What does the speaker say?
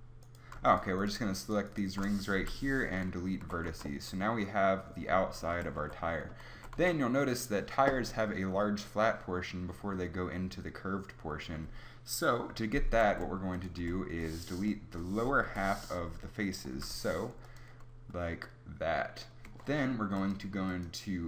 Okay, we're just going to select these rings right here and delete vertices. So now we have the outside of our tire. Then you'll notice that tires have a large flat portion before they go into the curved portion. So to get that, what we're going to do is delete the lower half of the faces, so like that. Then we're going to go into